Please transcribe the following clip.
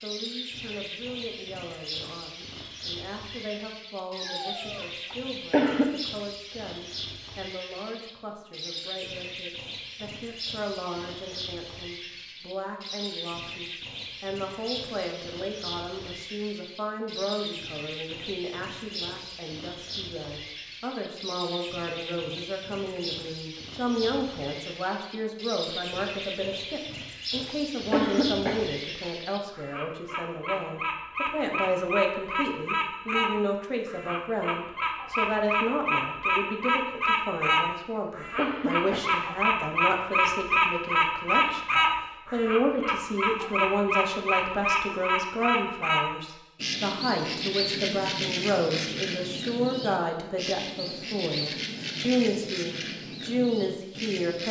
The leaves turn a brilliant yellow in autumn, and after they have fallen, the bushes are still bright with the colored stems and the large clusters of bright red hips. The hips are large and handsome, black and glossy, and the whole plant in late autumn assumes a fine bronzy coloring between ashy black and dusky red. Other small oak garden roses are coming into bloom. Some young plants of last year's growth I mark with a bit of stick, in case of wanting some later to plant elsewhere or to send away. The plant dies away completely, leaving no trace above ground, so that if not marked, it would be difficult to find what is wanted. I wish to have them, not for the sake of making a collection, but in order to see which were the ones I should like best to grow as garden flowers. The height to which the bracken grows is a sure guide to the depth of soil. June is here. June is here.